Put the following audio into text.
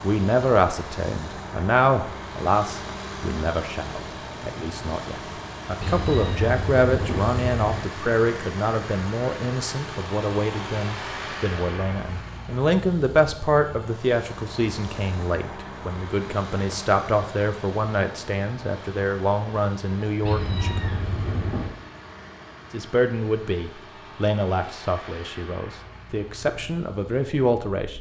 we never ascertained, and now, alas, we never shall, at least not yet. A couple of jackrabbits run in off the prairie could not have been more innocent of what awaited them than were Lena. In Lincoln, the best part of the theatrical season came late, when the good companies stopped off there for one-night stands after their long runs in New York and Chicago. This burden would be, Lena laughed softly as she rose, the exception of a very few alterations.